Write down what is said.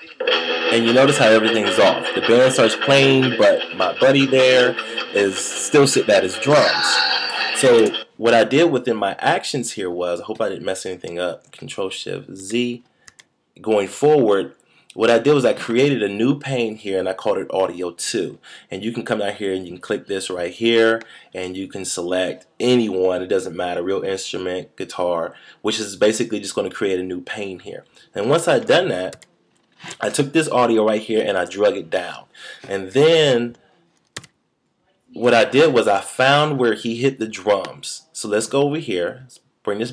And you notice how everything is off. The band starts playing, but my buddy there is still sitting at his drums. So what I did within my actions here was, I hope I didn't mess anything up, Control-Shift-Z. Going forward, what I did was I created a new pane here and I called it Audio 2. And you can come down here and you can click this right here and you can select any one, it doesn't matter, real instrument, guitar, which is basically just going to create a new pane here. And once I'd done that, I took this audio right here and I drug it down. And then what I did was I found where he hit the drums. So let's go over here, let's bring this